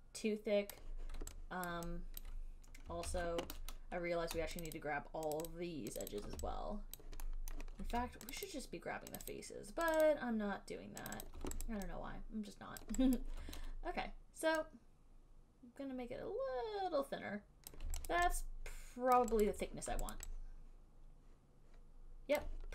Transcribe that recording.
too thick. Also, I realized we actually need to grab all these edges as well. In fact, we should just be grabbing the faces, but I'm not doing that. I don't know why. I'm just not. Okay, so I'm gonna make it a little thinner. That's probably the thickness I want. Yep,